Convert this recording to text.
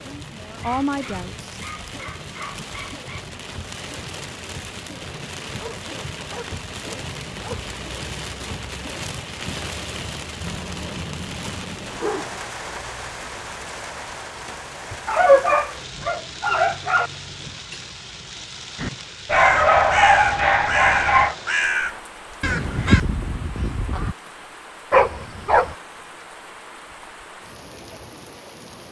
all my doubts.